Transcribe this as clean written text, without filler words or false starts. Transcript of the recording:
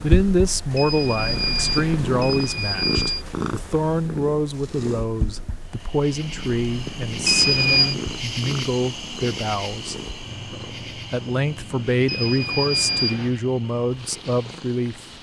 But in this mortal life, extremes are always matched. The thorn grows with the rose, the poison tree and the cinnamon mingle their boughs. At length forbade a recourse to the usual modes of relief.